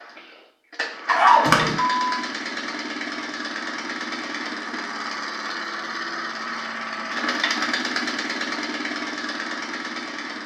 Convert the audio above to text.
(no speech)